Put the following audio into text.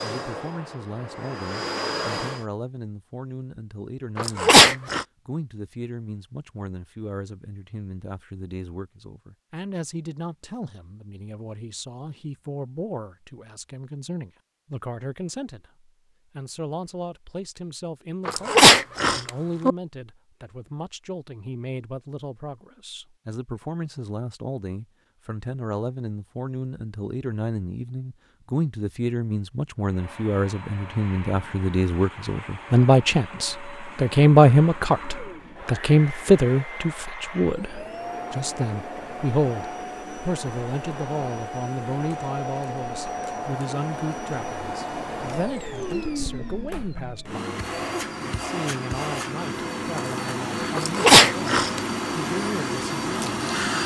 The performances last all day, from 10 or 11 in the forenoon until 8 or 9 in the morning. Going to the theater means much more than a few hours of entertainment after the day's work is over. And as he did not tell him the meaning of what he saw, he forbore to ask him concerning it. The carter consented, and Sir Launcelot placed himself in the cart, and only lamented that with much jolting he made but little progress. As the performances last all day, from 10 or 11 in the forenoon until 8 or 9 in the evening, going to the theater means much more than a few hours of entertainment after the day's work is over. And by chance, there came by him a cart that came thither to fetch wood. Just then, behold, Percival entered the hall upon the bony piebald horse, with his uncouth trappings. Then it happened that Sir Gawain passed by, and seeing an armed knight traveling along, he drew near to see him.